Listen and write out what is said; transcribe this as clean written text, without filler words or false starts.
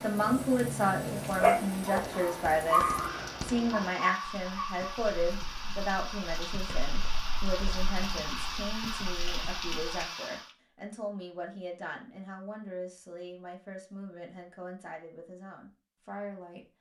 The monk who had sought to form conjectures by this, seeing that my action had accorded, without premeditation, with his intentions, came to me a few days after, and told me what he had done, and how wondrously my first movement had coincided with his own. Firelight,